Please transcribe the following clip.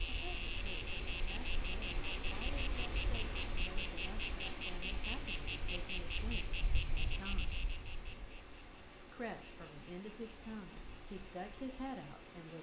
Okay, that's great. All of that takes to make an abstract family happy would take me a century to count time. Crept from the end of his tongue. He stuck his head out and looked